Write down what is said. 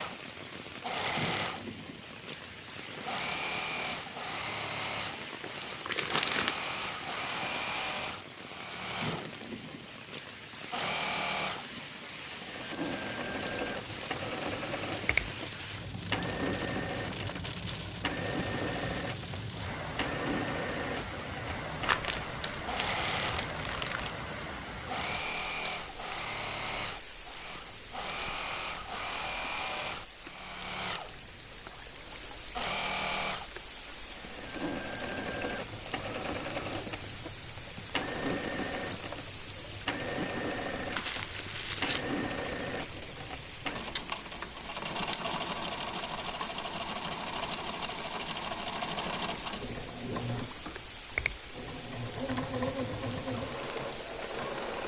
(no speech)